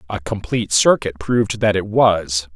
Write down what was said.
A complete circuit proved that it was.